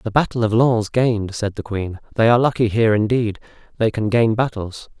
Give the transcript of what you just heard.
"The battle of Lens gained," said the queen. "They are lucky here indeed. They can gain battles.